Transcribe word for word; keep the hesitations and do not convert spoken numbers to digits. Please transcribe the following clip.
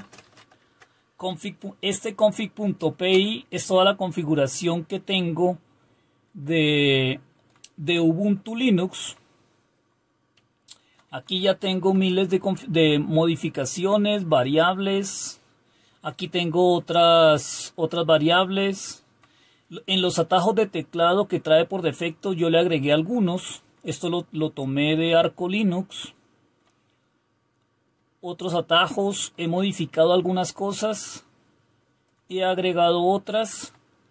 config, este config.py es toda la configuración que tengo de, de Ubuntu Linux. Aquí ya tengo miles de, de modificaciones, variables. Aquí tengo otras, otras variables. En los atajos de teclado que trae por defecto yo le agregué algunos. Esto lo, lo tomé de Arco Linux. Otros atajos, he modificado algunas cosas. He agregado otras.